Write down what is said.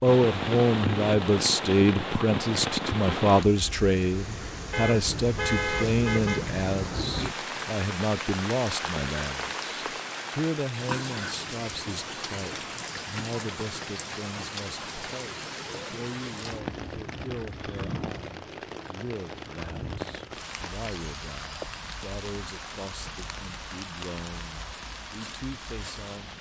Oh, at home had I but stayed apprenticed to my father's trade, had I stuck to plane and adze, I had not been lost, my lads. Here the hangman stops his cart, now the desperate friends must part. Fare you well, for ill fare I. Live, lads, and I will die. Shadows across the country blown, we two face on